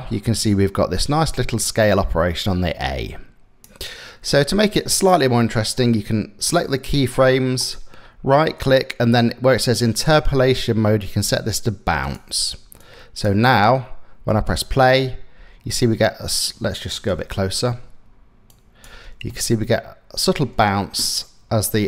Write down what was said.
you can see we've got this nice little scale operation on the A. So to make it slightly more interesting, you can select the keyframes, right click, and then where it says interpolation mode, you can set this to bounce. So now when I press play, you see we get a, let's just go a bit closer. You can see we get a subtle bounce as the